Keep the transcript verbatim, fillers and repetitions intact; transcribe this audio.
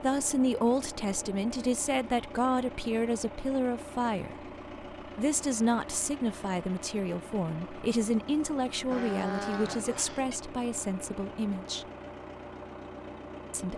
Thus, in the Old Testament, it is said that God appeared as a pillar of fire. This does not signify the material form. It is an intellectual reality which is expressed by a sensible image. And